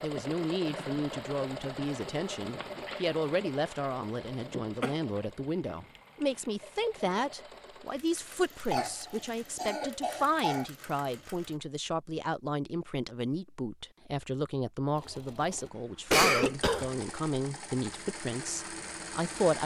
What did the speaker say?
There was no need for me to draw Rouletabille's attention. He had already left our omelette and had joined the landlord at the window. Makes me think that. Why, these footprints, which I expected to find, he cried, pointing to the sharply outlined imprint of a neat boot. After looking at the marks of the bicycle, which followed, going and coming, the neat footprints, I thought